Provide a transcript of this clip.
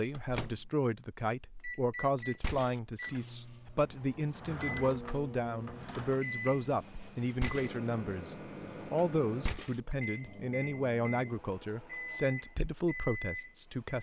have destroyed the kite or caused its flying to cease, but the instant it was pulled down the birds rose up in even greater numbers. All those who depended in any way on agriculture sent pitiful protests to Custer.